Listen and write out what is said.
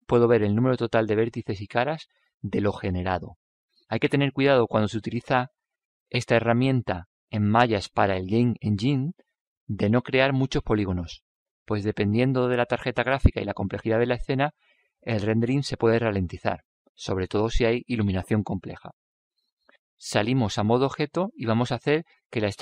puedo ver el número total de vértices y caras de lo generado. Hay que tener cuidado cuando se utiliza esta herramienta en mallas para el Game Engine de no crear muchos polígonos, pues dependiendo de la tarjeta gráfica y la complejidad de la escena, el rendering se puede ralentizar, sobre todo si hay iluminación compleja. Salimos a modo objeto y vamos a hacer que la